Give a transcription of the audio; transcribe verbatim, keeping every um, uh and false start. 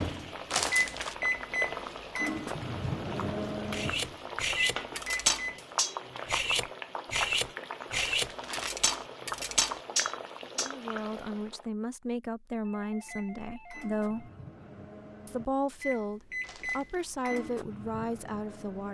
On which they must make up their minds someday, though. The ball filled, the upper side of it would rise out of the water.